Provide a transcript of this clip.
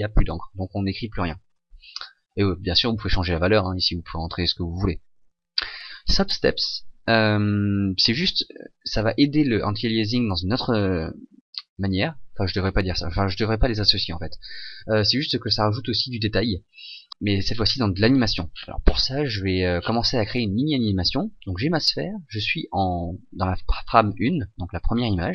il n'y a plus d'encre, donc on n'écrit plus rien. Et bien sûr, vous pouvez changer la valeur, hein, ici vous pouvez rentrer ce que vous voulez. Substeps, c'est juste, ça va aider le anti-aliasing dans une autre manière. Enfin, je devrais pas dire ça, enfin je devrais pas les associer en fait. C'est juste que ça rajoute aussi du détail, mais cette fois-ci dans de l'animation. Alors pour ça, je vais commencer à créer une mini-animation. Donc j'ai ma sphère, je suis dans la frame 1, donc la première image.